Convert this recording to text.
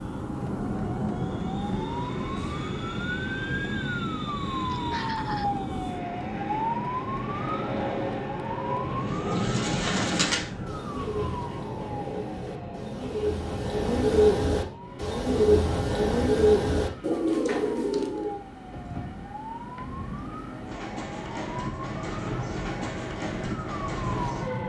(no speech)